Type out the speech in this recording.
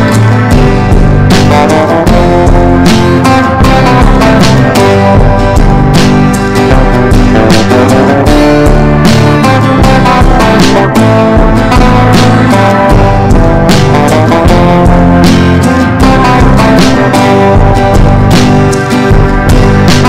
(no speech)